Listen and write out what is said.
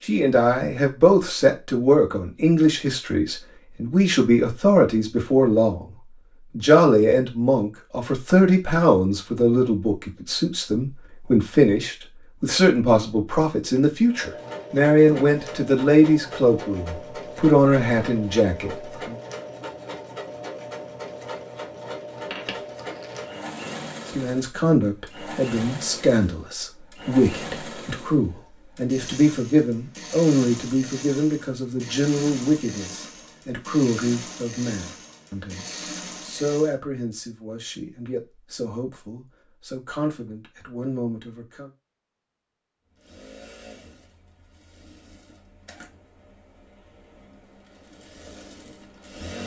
She and I have both set to work on English histories, and we shall be authorities before long. Jolly and Monk offer £30 for the little book if it suits them, when finished, with certain possible profits in the future." Marian went to the ladies' cloakroom, put on her hat and jacket. This man's conduct had been scandalous, wicked, and cruel, and if to be forgiven, only to be forgiven because of the general wickedness and cruelty of man. So apprehensive was she, and yet so hopeful, so confident at one moment of her coming.